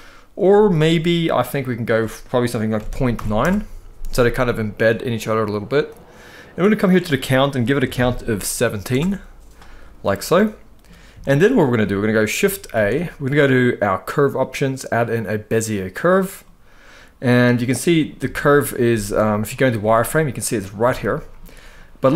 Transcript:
Or maybe I think we can go probably something like 0.9, so they kind of embed in each other a little bit. And we're going to come here to the count and give it a count of 17, like so. And then what we're going to do, we're going to go Shift A, we're going to go to our curve options, add in a Bezier curve. And you can see the curve is, if you go into wireframe, you can see it's right here.